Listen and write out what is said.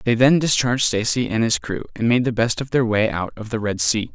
They then discharged Stacy and his crew and made the best of their way out of the Red Sea.